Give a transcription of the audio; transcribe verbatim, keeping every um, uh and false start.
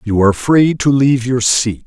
You are free to leave your seat.